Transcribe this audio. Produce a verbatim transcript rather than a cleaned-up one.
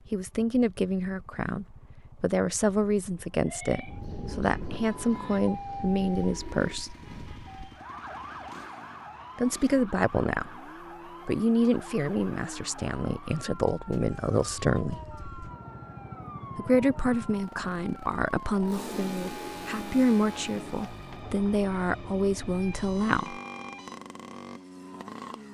He was thinking of giving her a crown, but there were several reasons against it, so that handsome coin remained in his purse. "Don't speak of the Bible now, but you needn't fear me, Master Stanley," answered the old woman a little sternly. "The greater part of mankind are, upon the whole, happier and more cheerful than they are always willing to allow.